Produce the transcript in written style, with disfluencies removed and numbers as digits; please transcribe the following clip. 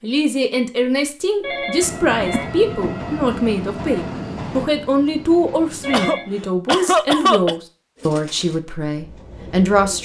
Lizzie and Ernestine despised people not made of paper, who had only 2 or 3 little boys and girls. Lord, she would pray, and draw